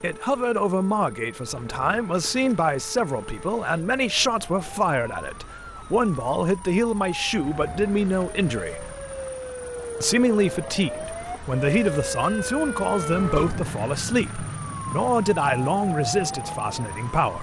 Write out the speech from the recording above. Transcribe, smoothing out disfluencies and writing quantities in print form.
It hovered over Margate for some time, was seen by several people, and many shots were fired at it. One ball hit the heel of my shoe but did me no injury. Seemingly fatigued, when the heat of the sun soon caused them both to fall asleep, nor did I long resist its fascinating power.